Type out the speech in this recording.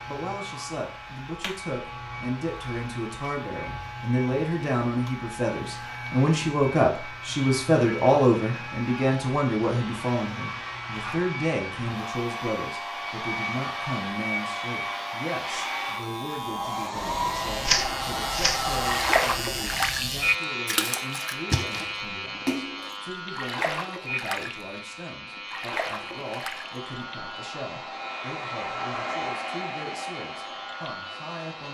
But while she slept, the butcher took and dipped her into a tar barrel, and they laid her down on a heap of feathers. And when she woke up, she was feathered all over, and began to wonder what had befallen her. The third day came the Troll's brothers, but they did not come in man's shape. Yes, they were good to be bad, they said. So the set sail and got to Arabia in 3 hours. So they began to knock it about with large stones. But after all, they couldn't crack the shell. Great Hall, with the Troll's 2 great swords, hung high up on